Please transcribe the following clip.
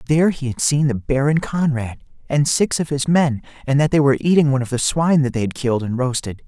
There he had seen the Baron Conrad and 6 of his men, and that they were eating one of the swine that they had killed and roasted.